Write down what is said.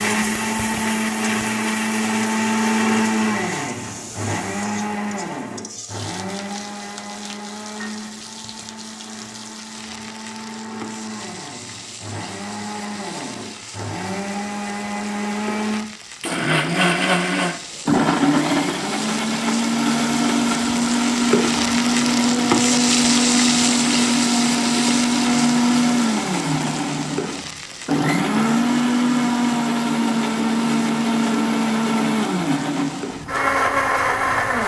(no speech)